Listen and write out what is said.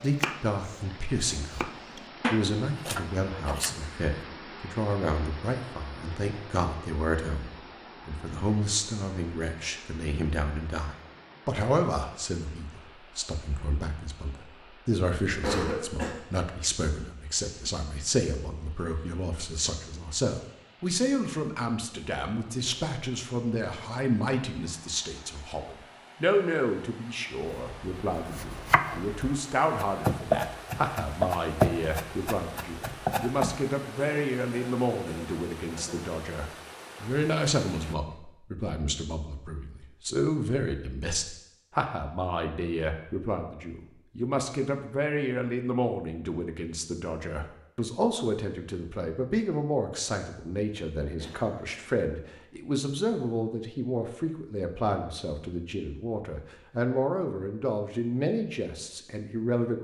Deep, dark and piercing. He was alone for the young house in the head to draw around the bright fire and thank God they were at home, and for the homeless, starving wretch to lay him down and die. But however, said the beadle, stopping to unpack his bundle, these are official secrets, not to be spoken of, except, as I might say, among the parochial officers such as ourselves. We sailed from Amsterdam with dispatches from their high mightiness the States of Holland. No, to be sure, replied the Jew. You were too stout-hearted for that. My dear, replied the Jew. You must get up very early in the morning to win against the Dodger. Very nice animals, Mum, replied Mr. Bumble approvingly. So very domestic. My dear, replied the Jew. You must get up very early in the morning to win against the Dodger. He was also attentive to the play, but being of a more excitable nature than his accomplished friend, it was observable that he more frequently applied himself to the gin and water, and moreover indulged in many jests and irrelevant